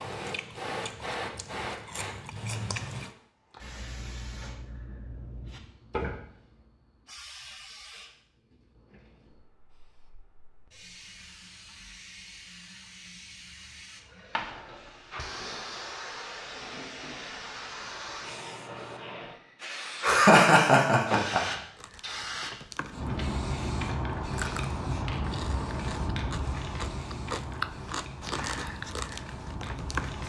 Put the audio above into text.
(no speech)